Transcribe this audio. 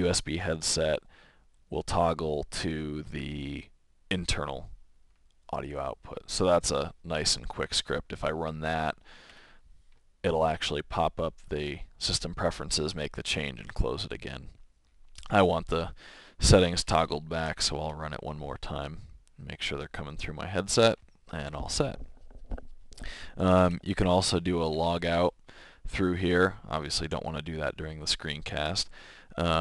USB headset will toggle to the internal audio output. So that's a nice and quick script. If I run that, it'll actually pop up the system preferences, make the change, and close it again. I want the settings toggled back, so I'll run it one more time. Make sure they're coming through my headset, and all set. You can also do a log out through here. Obviously don't want to do that during the screencast.